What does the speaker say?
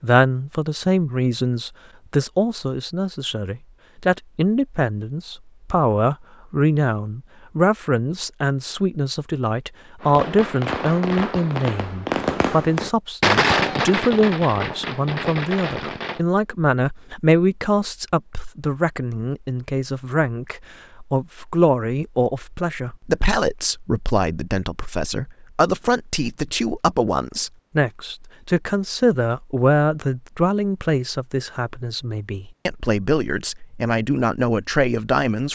then for the same reasons this also is necessary, that independence, power, renown, reverence, and sweetness of delight are different only in name, but in substance differ no wise one from the other. In like manner may we cast up the reckoning in case of rank, of glory, or of pleasure. The palates, replied the dental professor, are the front teeth, the two upper ones. Next, to consider where the dwelling place of this happiness may be. I can't play billiards, and I do not know a tray of diamonds